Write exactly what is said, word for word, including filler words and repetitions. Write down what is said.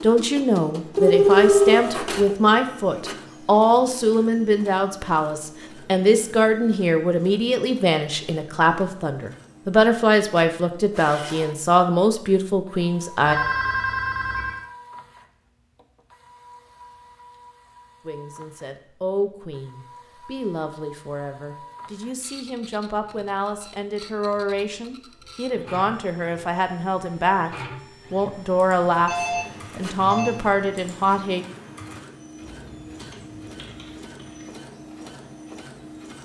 Don't you know that if I stamped with my foot all Suleiman bin Daud's palace, and this garden here would immediately vanish in a clap of thunder? The butterfly's wife looked at Balki and saw the most beautiful queen's eye wings and said, "O queen, be lovely forever." Did you see him jump up when Alice ended her oration? He'd have gone to her if I hadn't held him back. Won't Dora laugh? And Tom departed in hot haste.